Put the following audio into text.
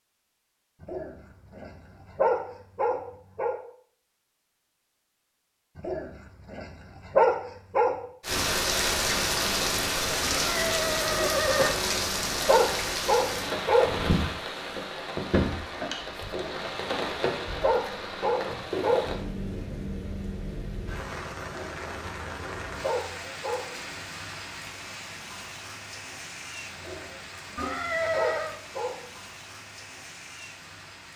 (no speech)